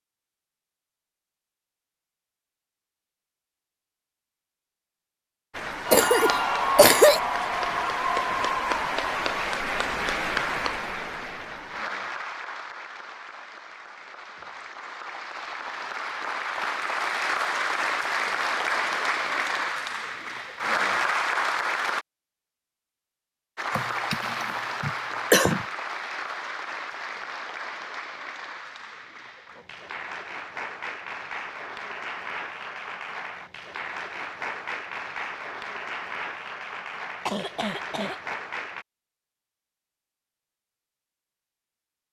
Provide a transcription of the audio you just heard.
(no speech)